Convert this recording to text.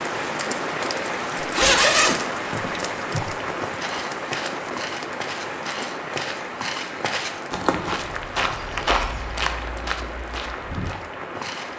(no speech)